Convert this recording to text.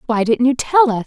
Why didn't you tell us?